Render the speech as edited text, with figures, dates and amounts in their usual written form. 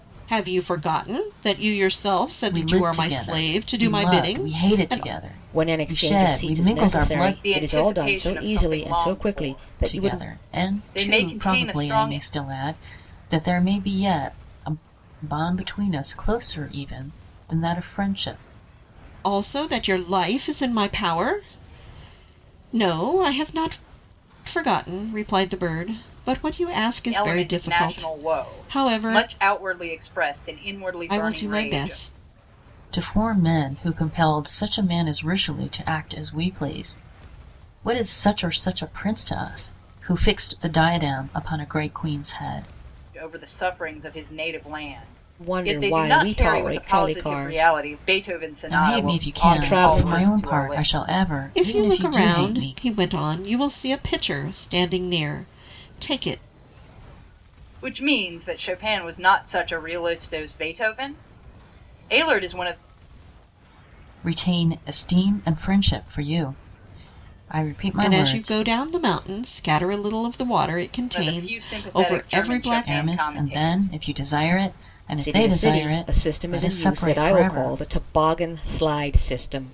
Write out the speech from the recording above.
Have you forgotten that you yourself said that you are my slave to do my bidding? We hated together. When an exchange of seeds is necessary, it is all done so easily and so quickly that you would... And they may contain a strong... I may still add that there may be yet a bond between us closer even than that of friendship. Also that your life is in my power? No, I have not forgotten, replied the bird. But what you ask is very difficult. National woe, however, much outwardly expressed and inwardly burning rage. I will do my best. To 4 men who compelled such a man as Richelieu to act as we pleased, what is such or such a prince to us, who fixed the diadem upon a great queen's head? Over the sufferings of his native land. Wonder why we tolerate trolley cars. Reality, Beethoven's sonata hate me if you can. For my own part, I shall ever. If you look around, he went on, you will see a pitcher standing near. Take it. Which means that Chopin was not such a realist as Beethoven? Ehlert is one of... Retain esteem and friendship for you. I repeat my words. And as you go down the mountain, scatter a little of the water it contains over every black Aramis, and then, if you desire it, and if they desire it, a system is in use that I will call the toboggan slide system.